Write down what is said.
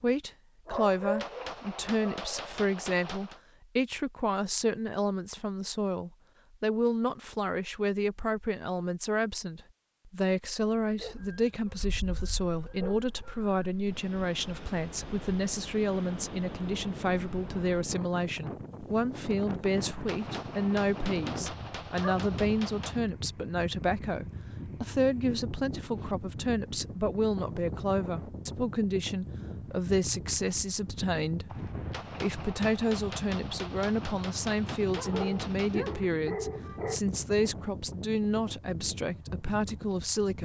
Wheat, clover, and turnips, for example, each require certain elements from the soil. They will not flourish where the appropriate elements are absent. They accelerate the decomposition of the soil in order to provide a new generation of plants with the necessary elements in a condition favourable to their assimilation. One field bears wheat and no peas, another beans or turnips but no tobacco, a third gives a plentiful crop of turnips but will not bear clover. The principal condition of their success is obtained if potatoes or turnips are grown upon the same fields in the intermediate periods, since these crops do not abstract a particle of silica